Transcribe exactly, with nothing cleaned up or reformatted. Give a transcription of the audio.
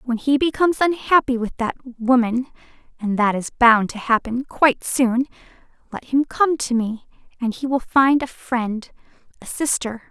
When he becomes unhappy with that woman, and that is bound to happen quite soon, let him come to me, and he will find a friend, a sister,